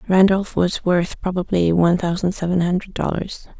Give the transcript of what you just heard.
Randolph was worth probably $1,700.